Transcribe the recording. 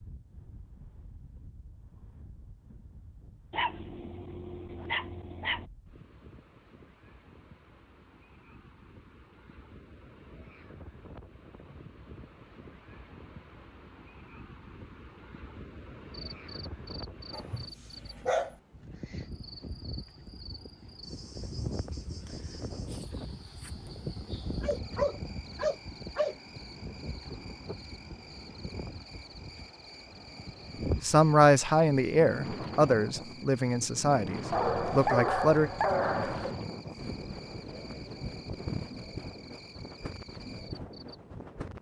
Some rise high in the air, others, living in societies, look like fluttering.